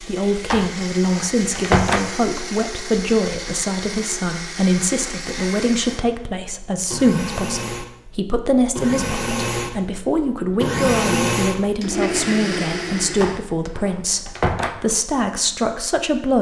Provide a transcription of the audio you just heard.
The old king, who had long since given up all hope, wept for joy at the sight of his son, and insisted that the wedding should take place as soon as possible. He put the nest in his pocket, and before you could wink your eye, he had made himself small again and stood before the prince. The stag struck such a blow